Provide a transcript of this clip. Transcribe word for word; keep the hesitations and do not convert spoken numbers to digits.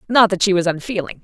Not that she was unfeeling.